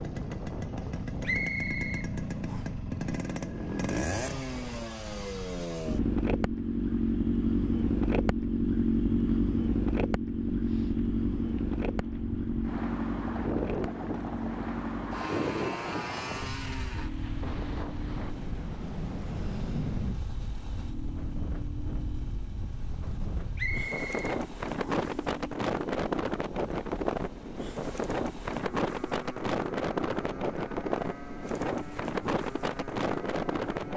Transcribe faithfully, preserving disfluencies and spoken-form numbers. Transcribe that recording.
(no speech)